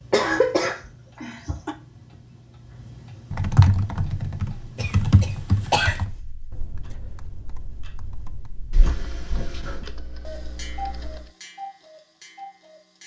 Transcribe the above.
(no speech)